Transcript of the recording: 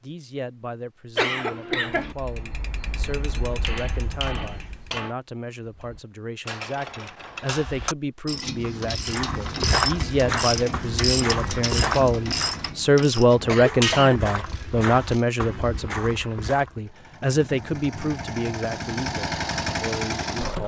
These yet, by their precision and apparent equality, serve as well to reckon time by, though not to measure the parts of duration exactly, as if they could be proved to be exactly equal. These yet, by their precision and apparent equality, serve as well to reckon time by, though not to measure the parts of duration exactly, as if they could be proved to be exactly equal.